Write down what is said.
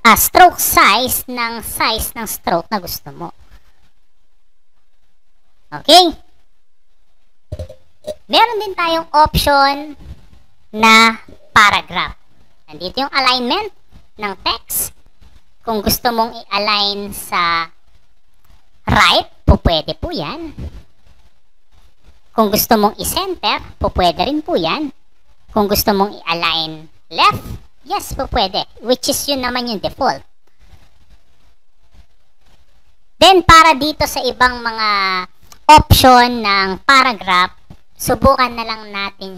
stroke size ng stroke na gusto mo. Okay? Meron din tayong option na paragraph. Nandito yung alignment ng text. Kung gusto mong i-align sa right, pwede po yan. Kung gusto mong i-center, pwede rin po yan. Kung gusto mong i-align left, yes, pwede. Which is yun naman yung default. Then, para dito sa ibang mga option ng paragraph, subukan na lang natin